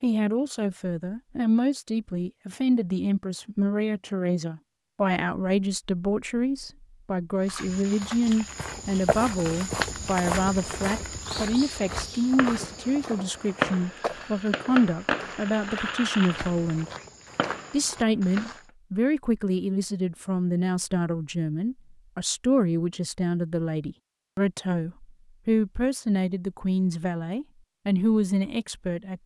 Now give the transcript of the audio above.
He had also further, and most deeply, offended the Empress Maria Theresa by outrageous debaucheries, by gross irreligion, and above all, by a rather flat but in effect stingingly satirical description of her conduct about the partition of Poland. This statement very quickly elicited from the now startled German a story which astounded the lady, Rateau, who personated the Queen's valet and who was an expert at